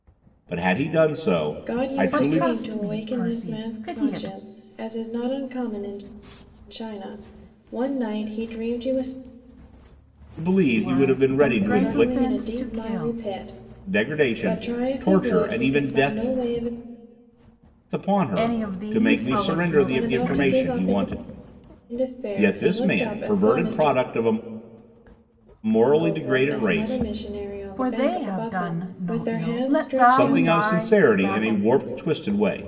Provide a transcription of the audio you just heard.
But had he done so, God used the trust to awaken this man's conscience, as is not uncommon in China. One night he dreamed he was believed he would have been ready to inflict in a deep miry pit, degradation, torture, and even death upon her to make me surrender the information he wanted. Yet this man, perverted product of a morally degraded race, for they have done no ill, something out of sincerity in a warped, twisted way.